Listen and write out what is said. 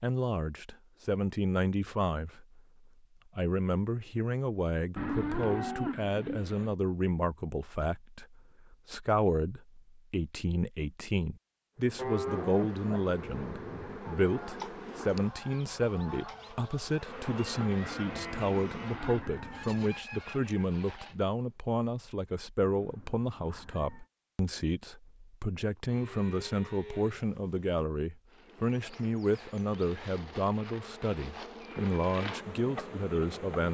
Enlarged, 1795. I remember hearing a wag propose to add as another remarkable fact, Scoured, 1818. This was the Golden Legend, built 1770. Opposite to the singing seats towered the pulpit, from which the clergyman looked down upon us like a sparrow upon the housetop. Seats, projecting from the central portion of the gallery, furnished me with another hebdomadal study, in large gilt letters of an